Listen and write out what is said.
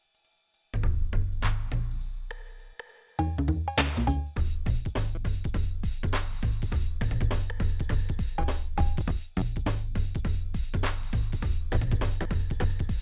(no speech)